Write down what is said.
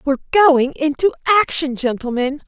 We're going into action, gentlemen.